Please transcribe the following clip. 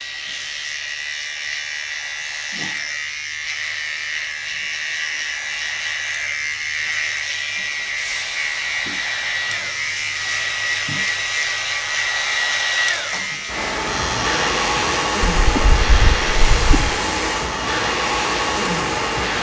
(no speech)